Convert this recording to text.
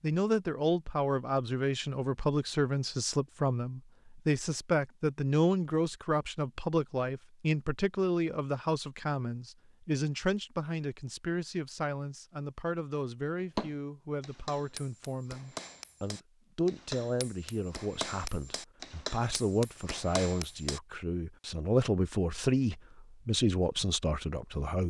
They know that their old power of observation over public servants has slipped from them. They suspect that the known gross corruption of public life, and particularly of the House of Commons, is entrenched behind a conspiracy of silence on the part of those very few who have the power to inform them. And don't tell anybody here of what's happened. And pass the word for silence to your crew. It's a little before 3, Mrs. Watson started up to the house.